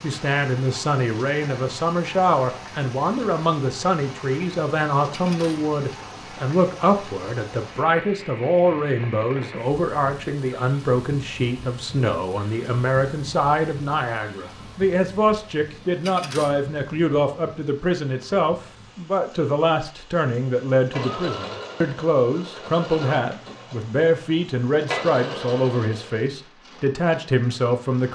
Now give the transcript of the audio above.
to stand in the sunny rain of a summer shower and wander among the sunny trees of an autumnal wood and look upward at the brightest of all rainbows overarching the unbroken sheet of snow on the American side of Niagara. The izvozchik did not drive Nekhludoff up to the prison itself, but to the last turning that led to the prison. Tattered clothes, crumpled hat, with bare feet and red stripes all over his face, detached himself from the